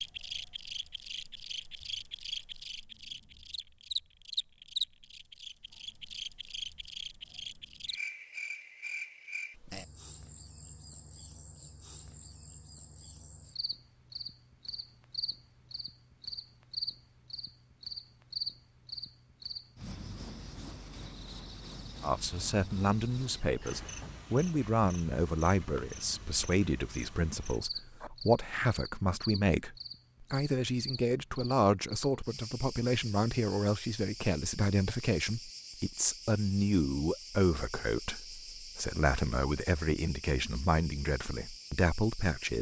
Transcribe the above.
After certain London newspapers, when we run over libraries, persuaded of these principles, what havoc must we make? Either she's engaged to a large assortment of the population round here, or else she's very careless at identification. It's a new overcoat, said Latimer, with every indication of minding dreadfully. Dappled patches,